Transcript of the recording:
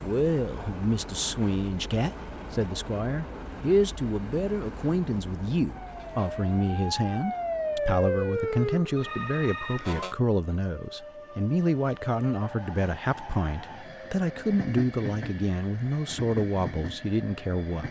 "Well, Mr. Swinge cat," said the Squire, "here's to a better acquaintance with you," offering me his hand. Palaver, with a contemptuous but very appropriate curl of the nose, and Mealy White Cotton offered to bet a half a pint that I couldn't do the like again with no sort of wobbles, he didn't care what.